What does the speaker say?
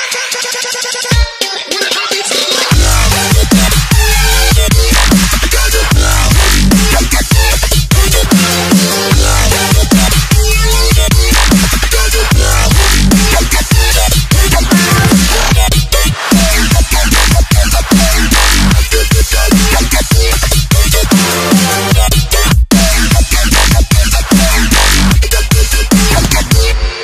(no speech)